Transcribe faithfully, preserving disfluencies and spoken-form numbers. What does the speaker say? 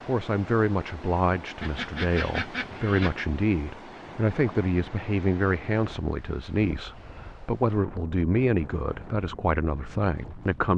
Of course, I'm very much obliged to Mister Dale, very much indeed, and I think that he is behaving very handsomely to his niece. But whether it will do me any good, that is quite another thing. When it comes